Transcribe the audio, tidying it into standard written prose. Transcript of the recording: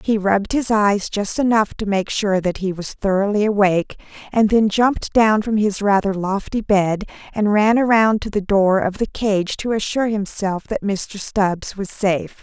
He rubbed his eyes just enough to make sure that he was thoroughly awake, and then jumped down from his rather lofty bed and ran around to the door of the cage to assure himself that Mr. Stubbs was safe.